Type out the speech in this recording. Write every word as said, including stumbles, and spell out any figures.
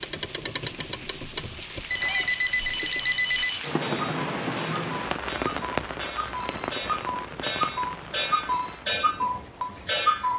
(no speech)